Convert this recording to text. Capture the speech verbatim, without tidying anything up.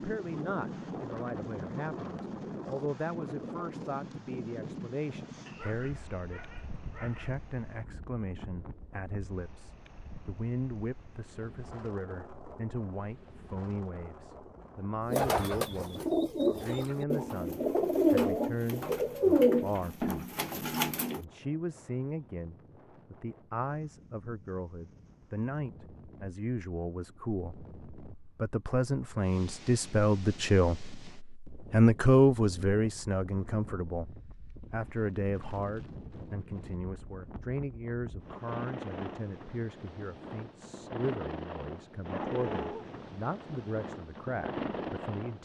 Apparently not, in the light of later happenings, although that was at first thought to be the explanation. Harry started and checked an exclamation at his lips. The wind whipped the surface of the river into white, foamy waves. The mind of the old woman, dreaming in the sun, had returned to far peace. And she was seeing again with the eyes of her girlhood. The night, as usual, was cool, but the pleasant flames dispelled the chill, and the cove was very snug and comfortable after a day of hard and continuous work. Straining ears of Carnes and Lieutenant Pierce could hear a faint slithering noise coming toward them, not from the direction of the crack, but from the